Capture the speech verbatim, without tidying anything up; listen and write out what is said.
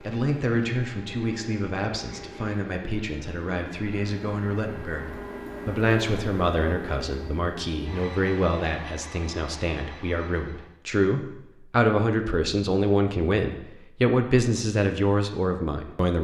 At length I returned from two weeks' leave of absence to find that my patrons had arrived three days ago in Roulettenberg. But Blanche with her mother and her cousin, the Marquis, know very well that, as things now stand, we are ruined. True, out of a hundred persons, only one can win. Yet what business is that of yours or of mine?